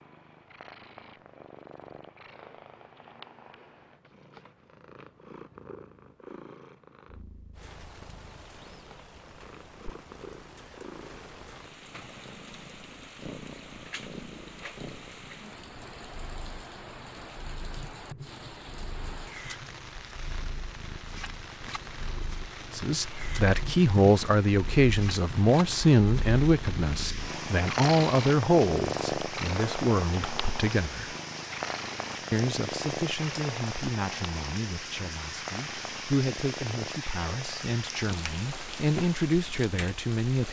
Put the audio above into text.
That keyholes are the occasions of more sin and wickedness than all other holes in this world put together. Years of sufficiently happy matrimony with Czerlaski, who had taken her to Paris and Germany, and introduced her there to many of